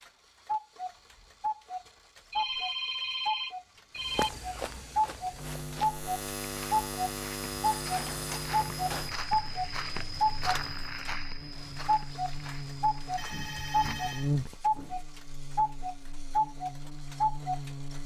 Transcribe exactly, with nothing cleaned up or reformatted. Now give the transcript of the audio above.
(no speech)